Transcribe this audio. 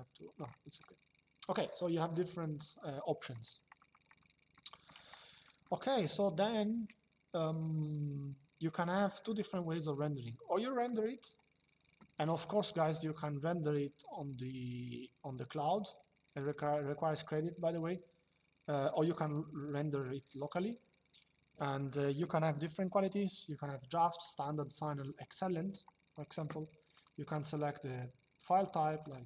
have to, no, it's okay. Okay, so you have different options. Okay, so then you can have two different ways of rendering. Or you render it, and of course, guys, you can render it on the cloud. It requires credit, by the way. Or you can render it locally. And you can have different qualities. You can have draft, standard, final, excellent, for example. You can select the file type like